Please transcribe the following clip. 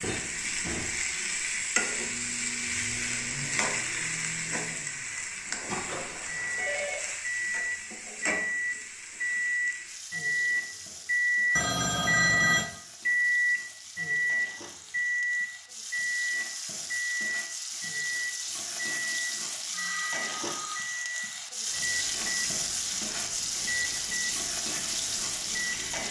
(no speech)